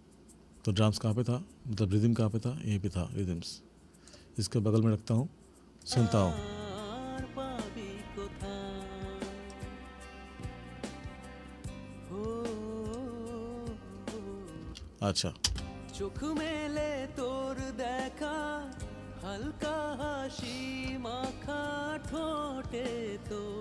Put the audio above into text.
तो ड्रम्स कहाँ पे था, मतलब रिदम कहाँ पे था, यहीं पे था रिदम्स। इसके बगल में रखता हूँ, सुनता हूँ। अच्छा, चोख मेले तोर देखा हल्का हासी माखा ठोटे तो